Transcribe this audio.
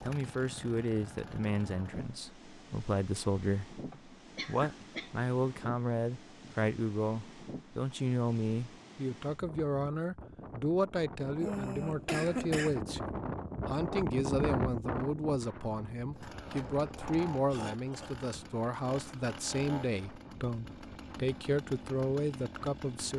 "Tell me first who it is that demands entrance," replied the soldier. "What, my old comrade?" cried Ugo. "Don't you know me?" "You talk of your honor. Do what I tell you, and immortality awaits you." Hunting easily when the mood was upon him, he brought 3 more lemmings to the storehouse that same day. "Don't take care to throw away that cup of syrup